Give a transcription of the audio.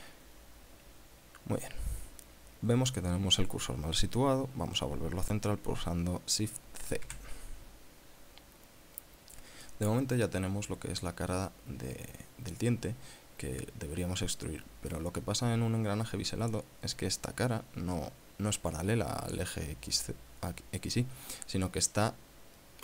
Muy bien. Vemos que tenemos el cursor mal situado. Vamos a volverlo a central pulsando Shift-C. De momento ya tenemos lo que es la cara del diente que deberíamos extruir, pero lo que pasa en un engranaje biselado es que esta cara no es paralela al eje XY, sino que está